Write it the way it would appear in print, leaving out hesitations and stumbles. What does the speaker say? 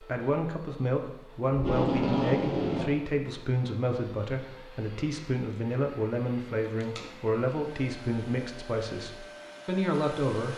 Add 1 cup of milk, 1 well-beaten egg, 3 tablespoons of melted butter, and a teaspoon of vanilla or lemon flavouring, or a level teaspoon of mixed spices. If any are left over,